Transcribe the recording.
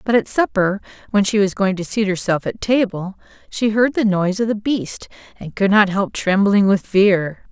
But at supper, when she was going to seat herself at table, she heard the noise of the beast, and could not help trembling with fear.